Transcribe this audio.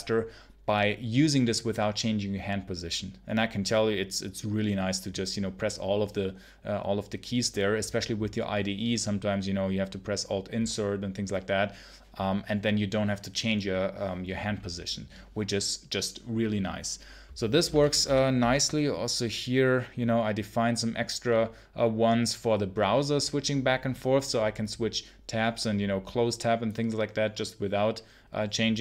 by using this without changing your hand position. And I can tell you it's really nice to just, you know, press all of the keys there, especially with your IDE. Sometimes, you know, you have to press Alt Insert and things like that. And then you don't have to change your hand position, which is just really nice. So this works nicely. Also here, you know, I defined some extra ones for the browser switching back and forth, so I can switch tabs and, you know, close tab and things like that just without changing